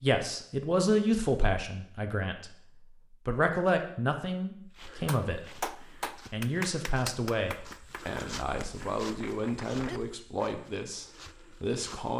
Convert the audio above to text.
Yes, it was a youthful passion, I grant. But recollect, nothing came of it, and years have passed away. And I suppose you intend to exploit this coin